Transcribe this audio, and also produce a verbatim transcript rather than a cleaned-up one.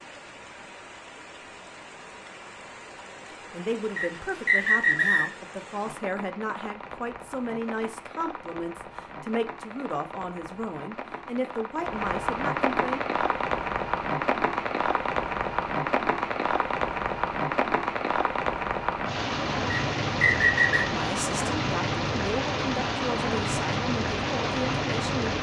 And they would have been perfectly happy now if the false hare had not had quite so many nice compliments to make to Rudolph on his rowing, and if the white mice had not complained my assistant, Doctor Kneel, will conduct you over the asylum and give you all the information you